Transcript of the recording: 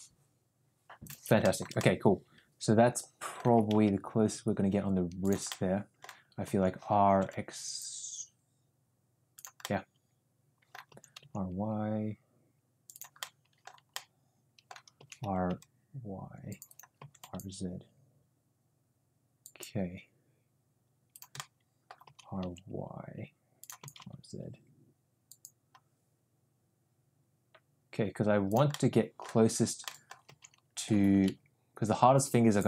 Fantastic. Okay, cool. So that's probably the closest we're going to get on the wrist there. I feel like RX, yeah, RY, RY, RZ, okay, RY, RZ. Okay, because I want to get closest to, because the hardest fingers are